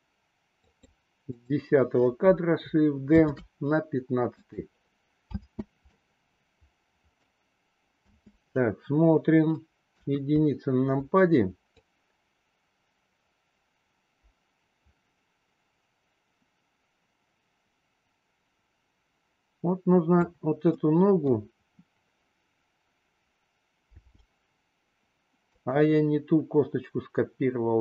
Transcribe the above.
с 10 кадра Shift D на 15. Так, смотрим. Единица на нампаде. Вот нужно вот эту ногу. А я не ту косточку скопировал.